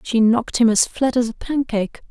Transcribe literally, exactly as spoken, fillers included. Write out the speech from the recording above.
She knocked him as flat as a pancake.